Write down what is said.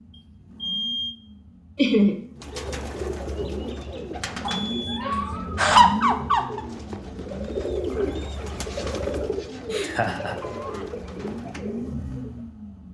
(no speech)